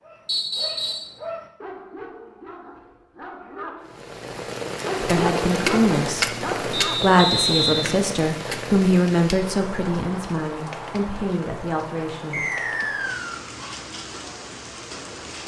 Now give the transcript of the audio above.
There had been coolness. Glad to see his little sister, whom he remembered so pretty and smiling, and pained at the alteration.